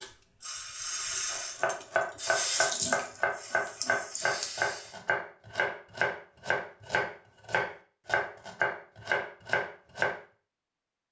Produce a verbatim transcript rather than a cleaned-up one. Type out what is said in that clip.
(no speech)